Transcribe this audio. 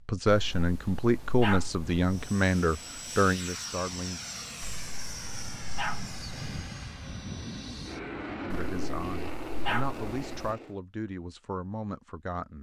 possession and complete coolness of the young commander during this startling under his eye, and not the least trifle of duty was for a moment forgotten.